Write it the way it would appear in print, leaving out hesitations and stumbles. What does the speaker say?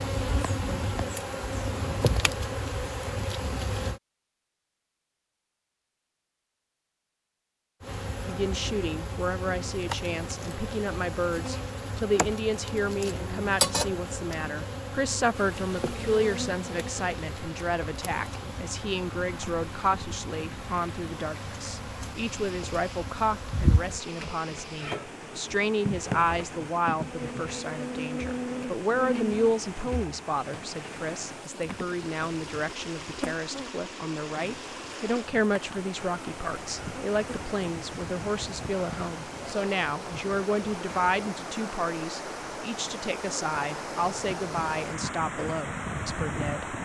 Begin shooting wherever I see a chance and picking up my birds till the Indians hear me and come out to see what's the matter. Chris suffered from a peculiar sense of excitement and dread of attack as he and Griggs rode cautiously on through the darkness, each with his rifle cocked and resting upon his knee, straining his eyes the while for the first sign of danger. "But where are the mules and ponies, Father?" said Chris, as they hurried now in the direction of the terraced cliff on their right. "They don't care much for these rocky parts. They like the plains, where their horses feel at home. So now, as you are going to divide into 2 parties, each to take a side, I'll say goodbye and stop below," whispered Ned.